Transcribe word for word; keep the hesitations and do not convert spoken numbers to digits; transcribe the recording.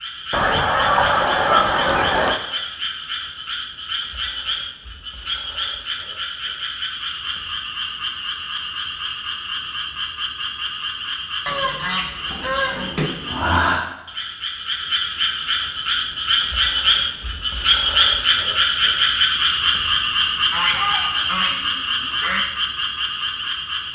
(no speech)